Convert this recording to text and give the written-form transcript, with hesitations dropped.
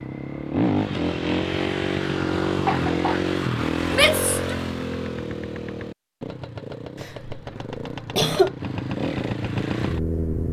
Mist!